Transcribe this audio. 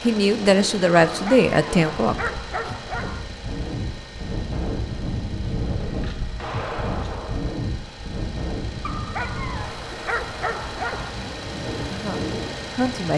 He knew that I should arrive today at 10 o'clock. Hunting by